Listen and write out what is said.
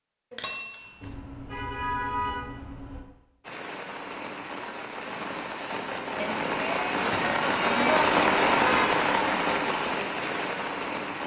(no speech)